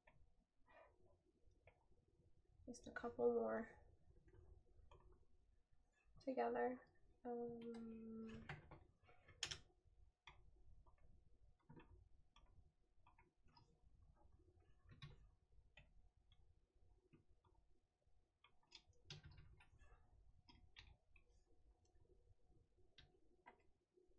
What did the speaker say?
Just a couple more together.